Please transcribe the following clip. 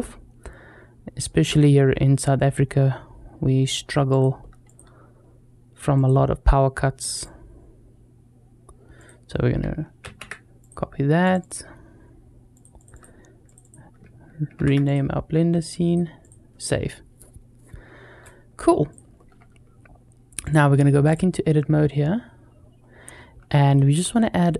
Especially here in South Africa, we struggle from a lot of power cuts. So we're gonna copy that, rename our Blender scene, save. Cool. Now we're gonna go back into edit mode here, and we just want to add